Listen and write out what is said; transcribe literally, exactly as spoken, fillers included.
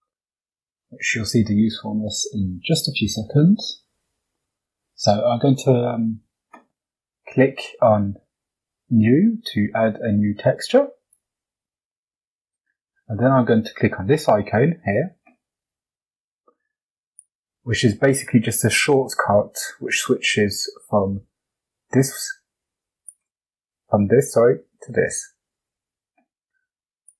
which you'll see the usefulness in just a few seconds. So I'm going to um, click on New to add a new texture. And then I'm going to click on this icon here, which is basically just a shortcut which switches from this, from this, sorry, to this.